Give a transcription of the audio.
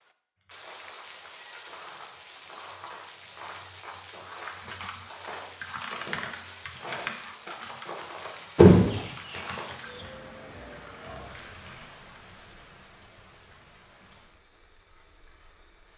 (no speech)